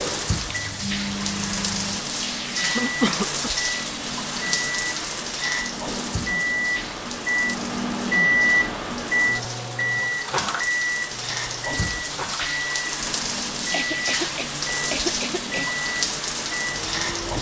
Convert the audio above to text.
(no speech)